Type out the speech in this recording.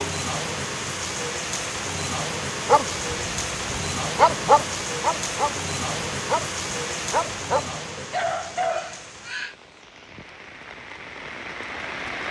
(no speech)